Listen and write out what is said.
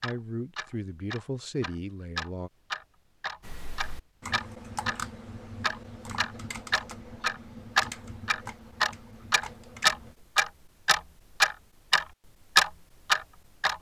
My route through the beautiful city lay along.